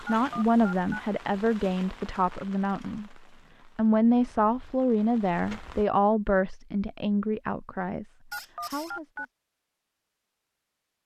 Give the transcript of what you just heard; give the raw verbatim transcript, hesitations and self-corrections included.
Not one of them had ever gained the top of the mountain, and when they saw Florina there, they all burst into angry outcries. How has this